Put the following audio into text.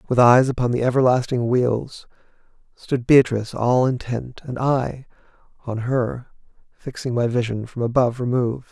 With eyes upon the everlasting wheels, stood Beatrice all intent, and I, on her, fixing my vision from above remove.